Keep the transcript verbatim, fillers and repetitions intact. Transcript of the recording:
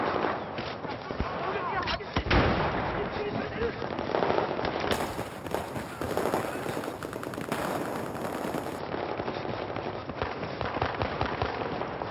(no speech)